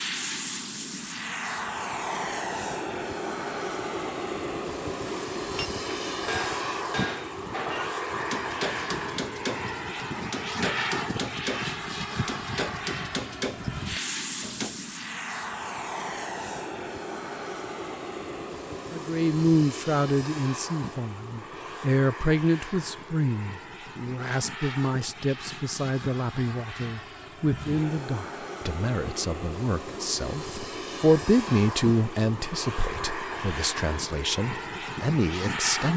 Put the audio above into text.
A gray moon shrouded in sea foam, air pregnant with spring, Rasp of my steps beside the lapping water within the dark. Demerits of the work itself forbid me to anticipate for this translation any extenuating.